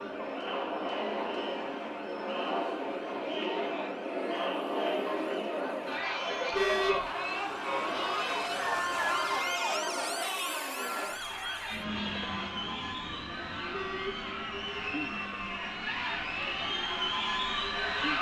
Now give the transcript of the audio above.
(no speech)